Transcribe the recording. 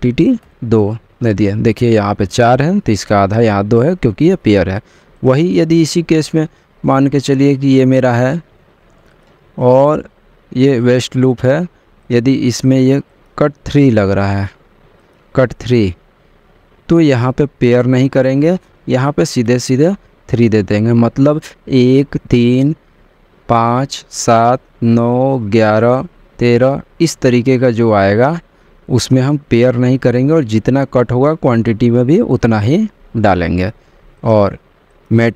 T 2 दे दिया। देखिए यहाँ पे 4 है तो इसका आधा यहाँ 2 है क्योंकि ये पेयर है। वही यदि इसी केस में मान के चलिए कि ये मेरा है और ये वेस्ट लूप है, यदि इसमें ये कट 3 लग रहा है, कट 3, तो यहाँ पे पेयर नहीं करेंगे, यहाँ पे सीधे सीधे 3 दे देंगे। मतलब 1 3 5 7 9 11 13 इस तरीके का जो आएगा उसमें हम पेयर नहीं करेंगे और जितना कट होगा क्वांटिटी में भी उतना ही डालेंगे। और